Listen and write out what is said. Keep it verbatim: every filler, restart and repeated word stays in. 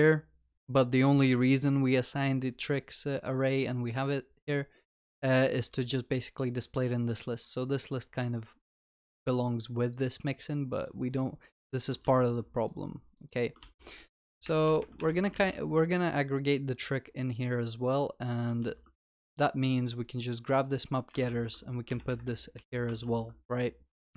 here, but the only reason we assign the tricks uh, array and we have it here uh, is to just basically display it in this list. So this list kind of belongs with this mixin, but we don't, this is part of the problem. Okay, so we're gonna kind we're gonna aggregate the trick in here as well, and that means we can just grab this map getters and we can put this here as well, right?